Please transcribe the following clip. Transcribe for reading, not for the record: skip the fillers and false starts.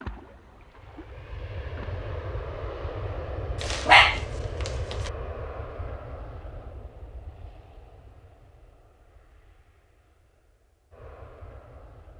(no speech)